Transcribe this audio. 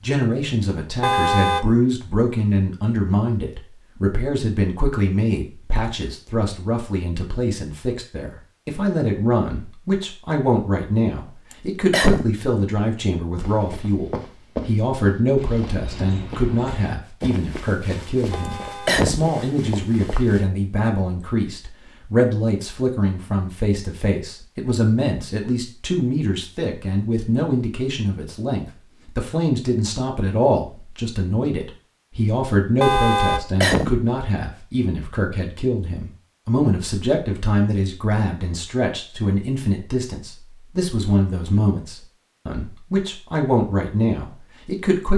Generations of attackers had bruised, broken, and undermined it. Repairs had been quickly made, patches thrust roughly into place and fixed there. If I let it run, which I won't right now, it could quickly fill the drive chamber with raw fuel. He offered no protest and could not have, even if Kirk had killed him. The small images reappeared and the babble increased, red lights flickering from face to face. It was immense, at least 2 meters thick, and with no indication of its length. The flames didn't stop it at all, just annoyed it. He offered no protest and could not have, even if Kirk had killed him. A moment of subjective time that is grabbed and stretched to an infinite distance. This was one of those moments, which I won't right now. It could quickly